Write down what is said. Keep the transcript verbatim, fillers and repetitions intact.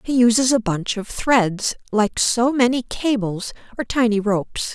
He uses a bunch of threads, like so many cables or tiny ropes.